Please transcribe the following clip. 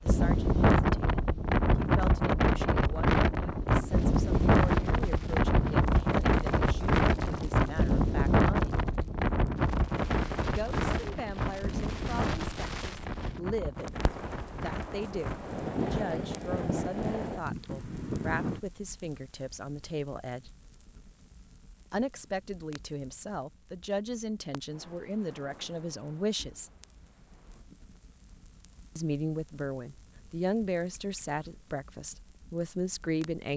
The sergeant hesitated. He felt an emotion of wonder, a sense of something ordinarily approaching the uncanny that was usual to his matter-of-fact mind. "Ghosts and vampires and crawling spectres live in me. That they do." The judge, grown suddenly thoughtful, rapped with his fingertips on the table edge. Unexpectedly to himself, the judge's intentions were in the direction of his own wishes. His meeting with Berwin. The young barrister sat at breakfast with Miss Greeb in